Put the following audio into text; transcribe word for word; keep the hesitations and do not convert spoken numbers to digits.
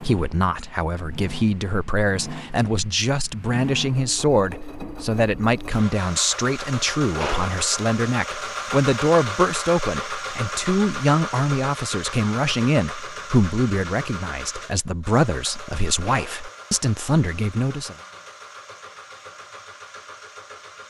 He would not, however, give heed to her prayers, and was just brandishing his sword so that it might come down straight and true upon her slender neck, when the door burst open, and two young army officers came rushing in, whom Bluebeard recognized as the brothers of his wife. Distant thunder gave notice of it.